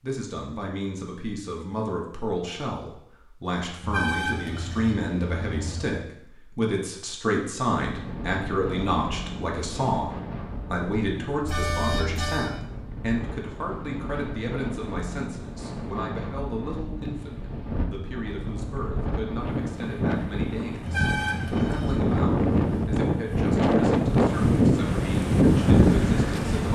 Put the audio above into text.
This is done by means of a piece of mother-of-pearl shell, lashed firmly to the extreme end of a heavy stick, with its straight side accurately notched like a saw. I waded towards the spot where she sat, and could hardly credit the evidence of my senses when I beheld a little infant, the period of whose birth could not have extended back many days, babbling about as if it had just risen to the surface after being pitched into existence